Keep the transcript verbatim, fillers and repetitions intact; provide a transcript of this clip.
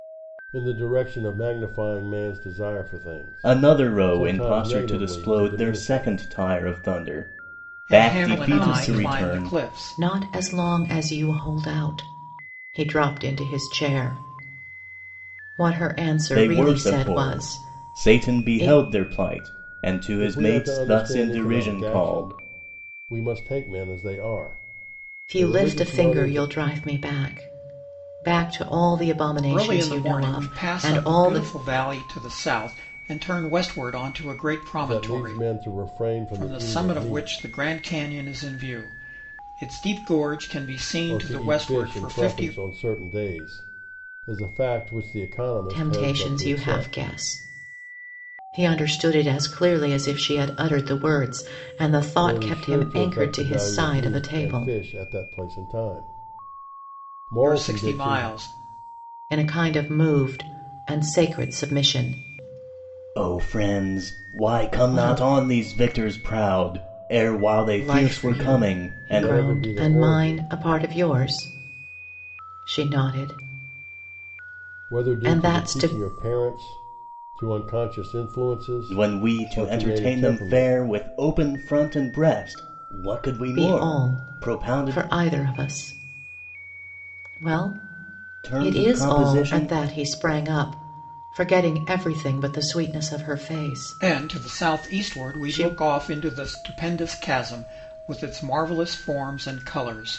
in the direction of magnifying man's desire for things. Another row in posture to explode their second tire of thunder. Back defeaters to return. Not as long as you hold out. He dropped into his chair. What her answer they really said was, Satan beheld it, their plight, and to his mates thus in derision called, we must take men as they are. If you lift a finger, you'll drive me back. Back to all the abominations you know of, pass and all the beautiful valley to the south, and turn westward onto a great promontory, men to refrain from, from the, the summit of which the Grand Canyon is in view. Its deep gorge can be seen to, to the westward for fifty on certain days. Is a fact which the economist temptations you have guessed. He understood it as clearly as if she had uttered the words, and the thought kept him anchored to his side of the table. Fish at that place and time. Moral sixty miles. In a kind of moved and sacred submission. O friends, why come not on these victors proud, ere while they fierce were coming, and groaned, and mine a part of yours? She nodded. Whether due and to that's the teaching to... of parents, to unconscious influences, when we to entertain them fair with open front and breast, what could we be more all propounded for either of us? Well, Terms it is all at that he sprang up, forgetting everything but the sweetness of her face. And to the southeastward we she... look off into the stupendous chasm with its marvelous forms and colors.